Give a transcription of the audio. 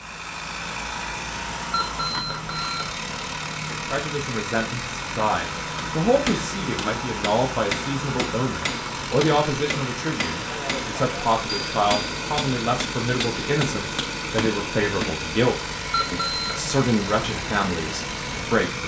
Prejudice and resentment subside. The whole proceeding might be annulled by a seasonable illness, or the opposition of a tribune, and such popular trials were commonly less formidable to innocence than they were favorable to guilt. Certain wretched families break the